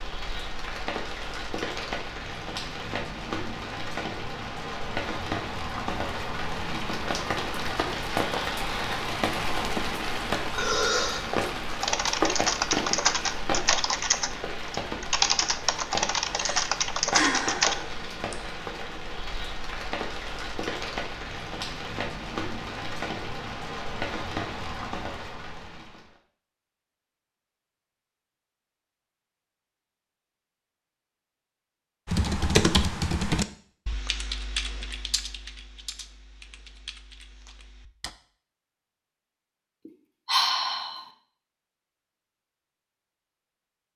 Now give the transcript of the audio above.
(no speech)